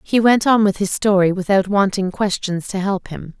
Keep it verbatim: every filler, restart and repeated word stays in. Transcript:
He went on with his story without wanting questions to help him.